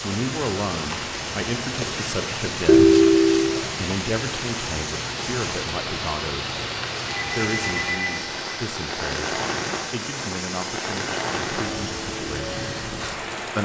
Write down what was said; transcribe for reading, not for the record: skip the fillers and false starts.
When we were alone, I introduced the subject of death, and endeavored to maintain what the fear of it might be got over. There is indeed this in prayer. It gives men an opportunity to reason with the Creator, an